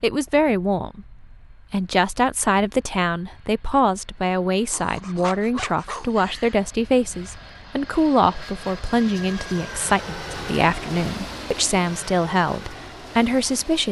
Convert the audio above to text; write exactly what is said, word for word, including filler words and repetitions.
It was very warm, and just outside of the town they paused by a wayside watering trough to wash their dusty faces and cool off before plunging into the excitement of the afternoon, which Sam still held, and her suspicion